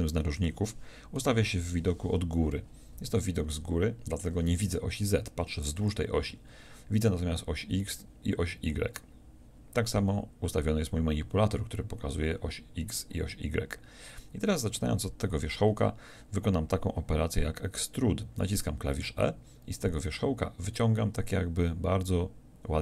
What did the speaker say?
z narożników ustawia się w widoku od góry. Jest to widok z góry, dlatego nie widzę osi Z, patrzę wzdłuż tej osi. Widzę natomiast oś X i oś Y. Tak samo ustawiony jest mój manipulator, który pokazuje oś X i oś Y. I teraz zaczynając od tego wierzchołka wykonam taką operację jak extrude. Naciskam klawisz E i z tego wierzchołka wyciągam takie jakby bardzo